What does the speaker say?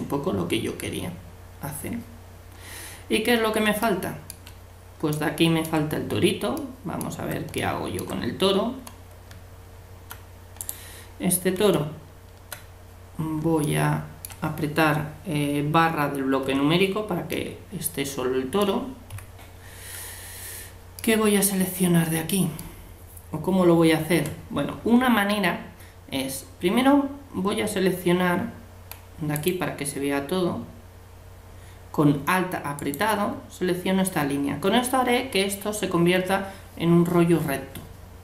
un poco lo que yo quería hacer. ¿Y qué es lo que me falta? Pues de aquí me falta el torito. Vamos a ver qué hago yo con el toro. Este toro voy a apretar barra del bloque numérico para que esté solo el toro. ¿Qué voy a seleccionar de aquí? ¿O cómo lo voy a hacer? Bueno, una manera es, primero voy a seleccionar de aquí para que se vea todo, con Alt apretado, selecciono esta línea. Con esto haré que esto se convierta en un rollo recto.